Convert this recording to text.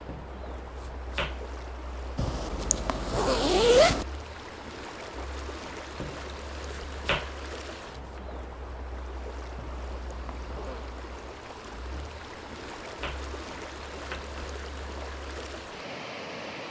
(no speech)